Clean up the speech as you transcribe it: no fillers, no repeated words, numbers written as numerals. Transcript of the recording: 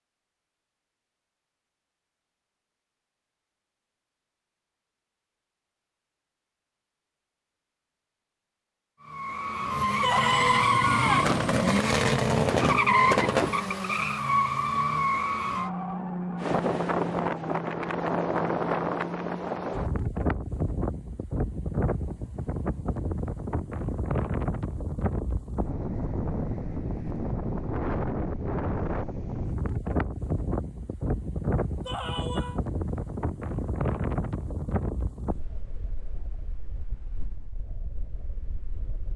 (no speech)